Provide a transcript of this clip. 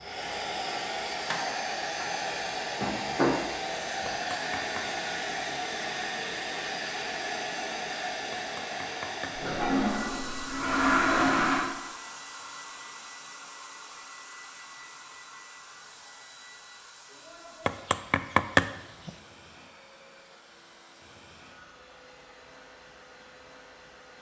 (no speech)